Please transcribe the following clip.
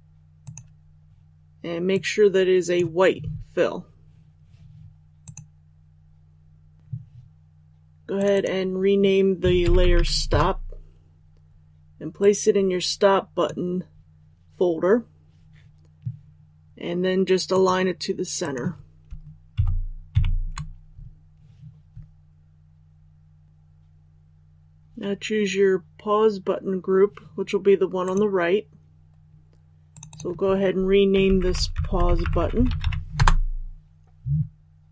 And make sure that it is a white fill. Go ahead and rename the layer Stop and place it in your Stop button folder, and then just align it to the center. Now choose your Pause button group, which will be the one on the right. So we'll go ahead and rename this Pause button.